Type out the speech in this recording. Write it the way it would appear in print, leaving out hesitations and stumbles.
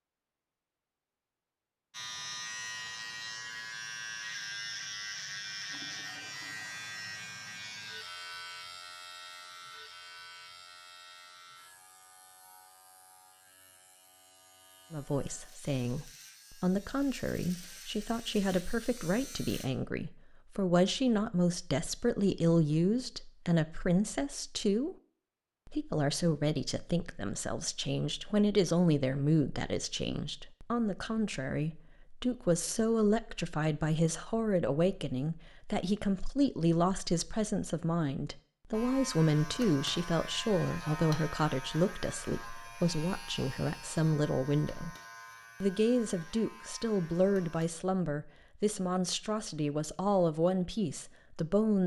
A voice saying, on the contrary, she thought she had a perfect right to be angry, for was she not most desperately ill-used, and a princess too? People are so ready to think themselves changed, when it is only their mood that is changed. On the contrary, Duke was so electrified by his horrid awakening that he completely lost his presence of mind. The wise woman, too, she felt sure, although her cottage looked asleep, was watching her at some little window. The gaze of Duke, still blurred by slumber, this monstrosity was all of one piece, the bones